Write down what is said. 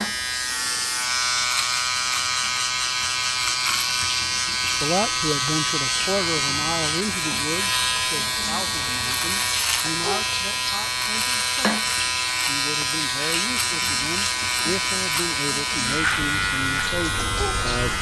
Select, who had ventured a quarter of a mile into the woods toward the south of the mountain, remarked that Tot scented scent. He would have been very useful to them if they had been able to make him sing safely.